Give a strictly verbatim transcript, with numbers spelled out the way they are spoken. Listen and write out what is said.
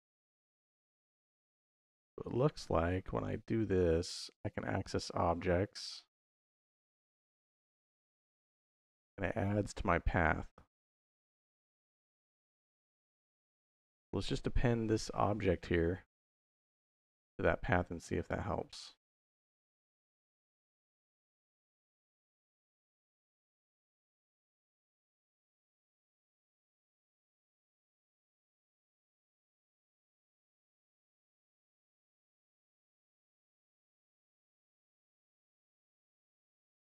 It looks like when I do this, I can access objects, and it adds to my path. Let's just append this object here to that path and see if that helps.